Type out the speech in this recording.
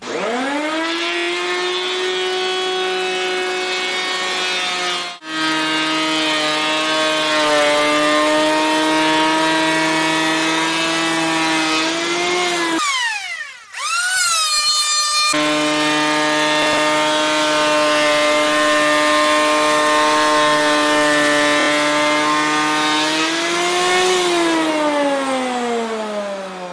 (no speech)